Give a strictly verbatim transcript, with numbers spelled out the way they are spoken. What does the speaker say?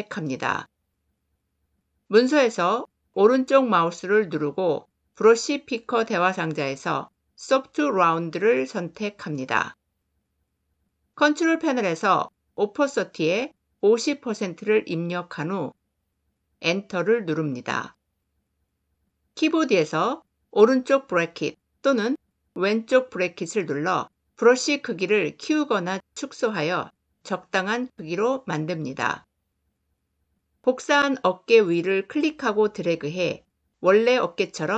합니다. 문서에서 오른쪽 마우스를 누르고 브러쉬 피커 대화 상자에서 소프트 라운드를 선택합니다. 컨트롤 패널에서 오퍼서티에 오십 퍼센트를 입력한 후 엔터를 누릅니다. 키보드에서 오른쪽 브래킷 또는 왼쪽 브래킷을 눌러 브러쉬 크기를 키우거나 축소하여 적당한 크기로 만듭니다. 복사한 어깨 위를 클릭하고 드래그해 원래 어깨처럼